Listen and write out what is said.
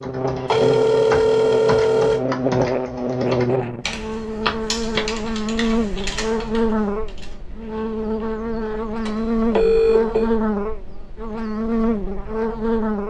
(no speech)